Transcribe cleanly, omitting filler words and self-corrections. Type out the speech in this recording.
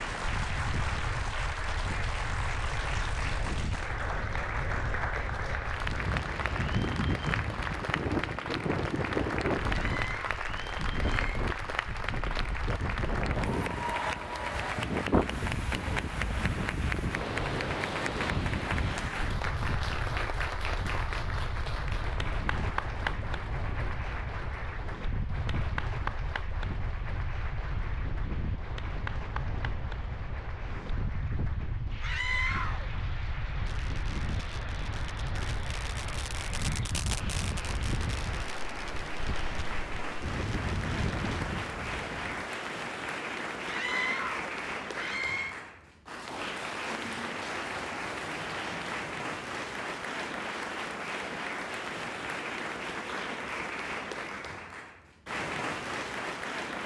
(no speech)